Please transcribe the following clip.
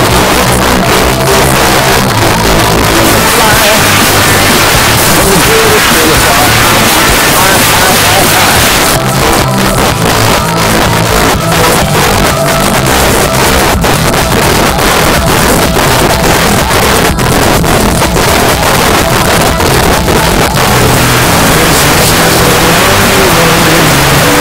(no speech)